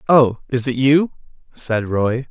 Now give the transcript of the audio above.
"Oh, is it you?" said Roy.